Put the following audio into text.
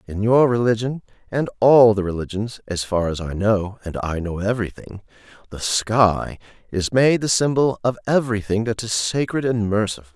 In your religion, and all the religions, as far as I know, and I know everything, the sky is made the symbol of everything that is sacred and merciful.